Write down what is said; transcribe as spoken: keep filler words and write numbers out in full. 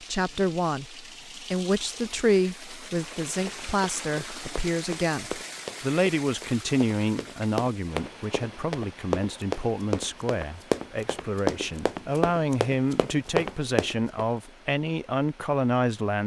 Chapter one, in which the tree with the zinc plaster appears again. The lady was continuing an argument which had probably commenced in Portman Square, exploration, allowing him to take possession of any uncolonized land